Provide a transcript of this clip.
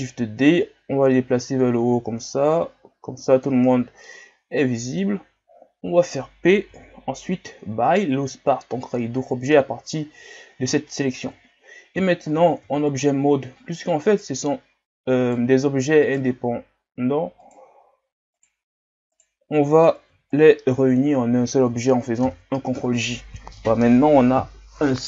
Shift D, on va les placer vers le haut comme ça tout le monde est visible. On va faire P, ensuite by loose part, on crée d'autres objets à partir de cette sélection. Et maintenant en objet mode, puisqu'en fait ce sont des objets indépendants, on va les réunir en un seul objet en faisant un CTRL J. Maintenant on a un